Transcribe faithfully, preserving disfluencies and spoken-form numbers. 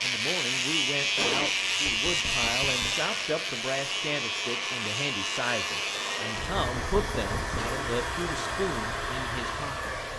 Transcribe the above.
In the morning, we went out to the wood pile and chopped up the brass candlesticks into handy sizes, and Tom put them out of the pewter spoon in his pocket.